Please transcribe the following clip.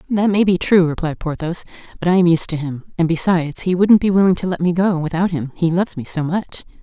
"That may be true," replied Porthos, "but I am used to him, and besides, he wouldn't be willing to let me go without him. He loves me so much."